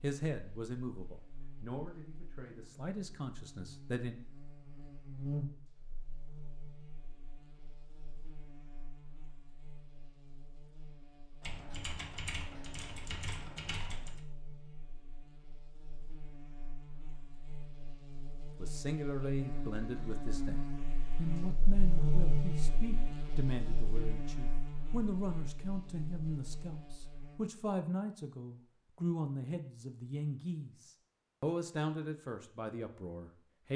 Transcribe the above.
His head was immovable, nor did he betray the slightest consciousness that was singularly blended with disdain. "In what manner will he speak?" demanded the wary chief, "when the runners count to him the scalps which 5 nights ago grew on the heads of the Yengeese?" Though astounded at first by the uproar,